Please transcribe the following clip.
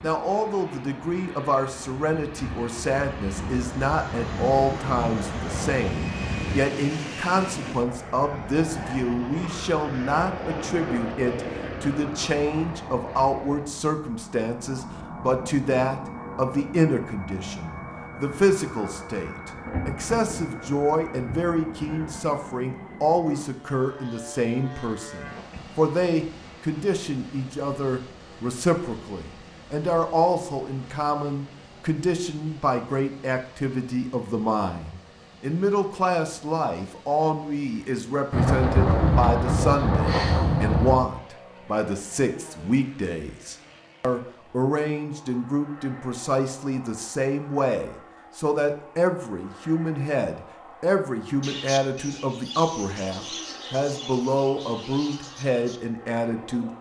Now, although the degree of our serenity or sadness is not at all times the same, yet in consequence of this view, we shall not attribute it to the change of outward circumstances, but to that of the inner condition, the physical state. Excessive joy and very keen suffering always occur in the same person, for they condition each other reciprocally, and are also in common conditioned by great activity of the mind. In middle-class life, ennui is represented by the Sunday and want by the 6 weekdays. Are arranged and grouped in precisely the same way, so that every human head, every human attitude of the upper half has below a brute head and attitude